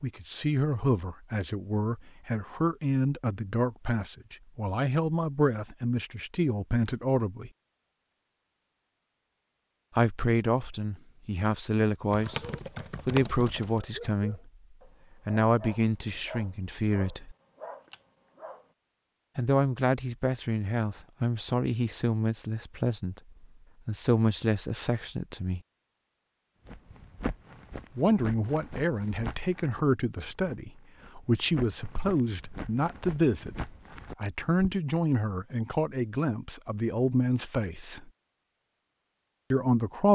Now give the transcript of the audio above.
We could see her hover, as it were, at her end of the dark passage, while I held my breath and Mr. Steele panted audibly. "I've prayed often," he half soliloquized, "for the approach of what is coming, and now I begin to shrink and fear it. And though I'm glad he's better in health, I'm sorry he's so much less pleasant, and so much less affectionate to me." Wondering what errand had taken her to the study, which she was supposed not to visit, I turned to join her and caught a glimpse of the old man's face. Here on the cross